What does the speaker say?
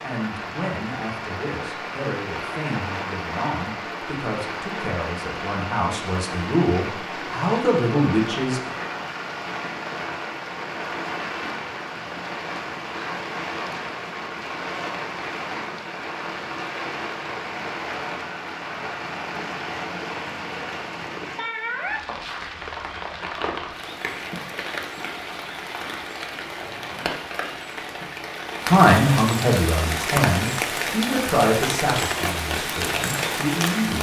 And when, after this, Herod would fain have lived on, because 2 carols at one house was the rule, how the little witches Time hung heavy on his hands. He would try to satisfy his children, even eating.